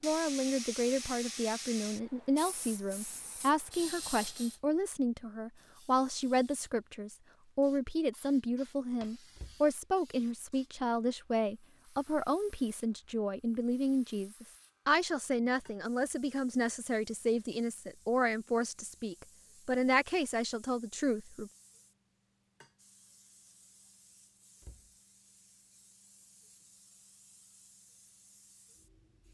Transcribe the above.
Laura lingered the greater part of the afternoon in Elsie's room, asking her questions or listening to her while she read the scriptures, or repeated some beautiful hymn, or spoke in her sweet childish way of her own peace and joy in believing in Jesus. "I shall say nothing unless it becomes necessary to save the innocent, or I am forced to speak. But in that case I shall tell the truth."